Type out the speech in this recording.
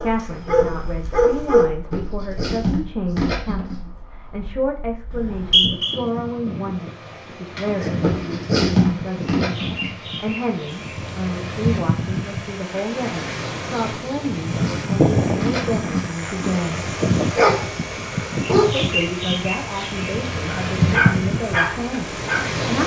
Catherine had not read 3 lines before her sudden change of countenance and short exclamations of sorrowing wonder declared her that she was seeing a pleasant vision, and Henry, earnestly watching her through the whole letter, saw plainly that it ended no better than it began. Quickly, because that accusation had been put in Luella's hands, not